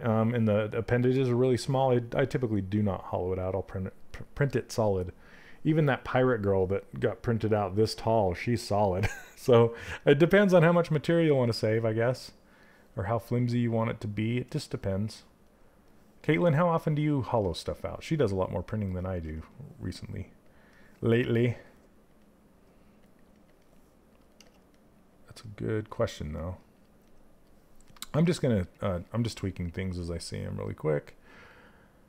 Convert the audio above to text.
and the appendages are really small, I typically do not hollow it out. I'll print it solid. Even that pirate girl that got printed out this tall, she's solid. So it depends on how much material you want to save, I guess, or how flimsy you want it to be. It just depends. Caitlin, how often do you hollow stuff out? She does a lot more printing than I do recently. Lately. That's a good question, though. I'm just tweaking things as I see them really quick.